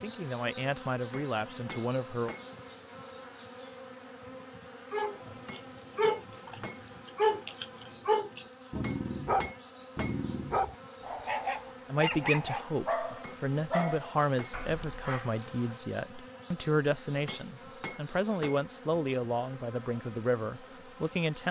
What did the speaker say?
thinking that my aunt might have relapsed into one of her... I might begin to hope, for nothing but harm has ever come of my deeds yet. To her destination, and presently went slowly along by the brink of the river, looking intently